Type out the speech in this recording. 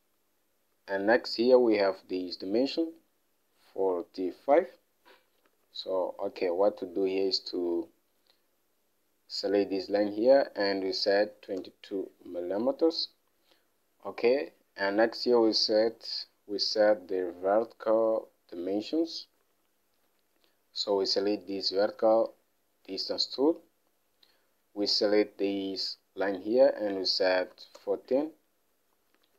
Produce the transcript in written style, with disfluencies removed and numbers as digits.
And next here we have this dimension 45. So okay, what to do here is to select this line here and we set 22 millimeters. Okay, and next here we set the vertical dimensions. So we select this vertical distance tool, we select this line here and we set 14.